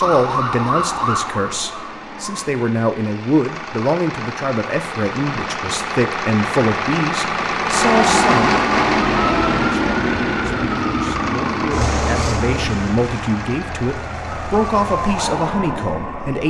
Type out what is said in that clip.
Saul had denounced this curse. Since they were now in a wood belonging to the tribe of Ephraim, which was thick and full of bees, Saul's son the approbation the multitude gave to it, broke off a piece of a honeycomb and ate